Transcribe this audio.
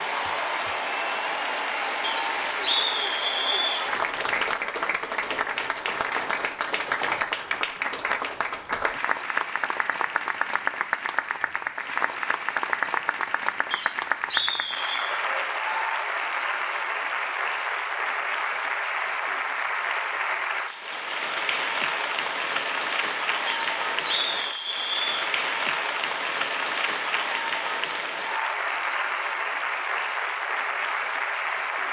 (no speech)